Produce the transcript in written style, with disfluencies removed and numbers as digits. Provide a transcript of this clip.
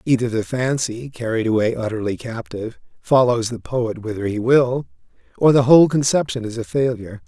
Either the fancy, carried away utterly captive, follows the poet whither he will, or the whole conception is a failure.